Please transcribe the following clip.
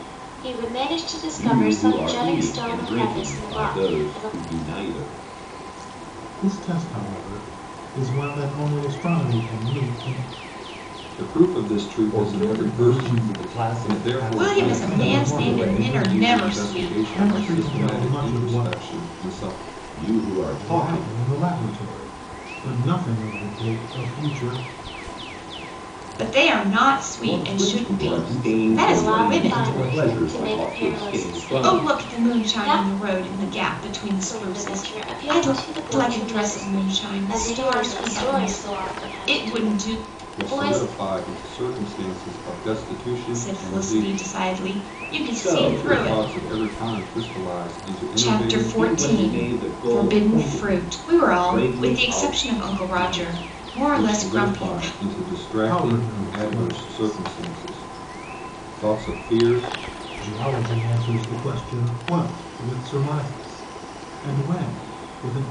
He would manage to discover some jutting stone crevice in the rock. This test, however, is one that only astronomy can meet. The proof of this truth is in every version of the class, and therefore William is a man standing dinner never speak. You who are talking in the laboratory, but nothing will indicate a future. But they are not sweet and shouldn't be. That is for women. Oh, look at the moonshine on the road in the gap between the spruces. I'd like to dress as moonshine. The stars would help me. It wouldn't do. Solidified with circumstances of destitution, said Felicity decidedly. You can see through it. Chapter 14, Forbidden Fruit. We were all, with the exception of Uncle Roger, more or less grumpy into distracting and adverse circumstances. Thoughts of fears. Geology answers the question, what with surmises, and when with an